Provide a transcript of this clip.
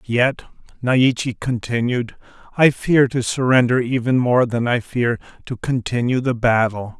Yet, Naichi continued, I fear to surrender even more than I fear to continue the battle.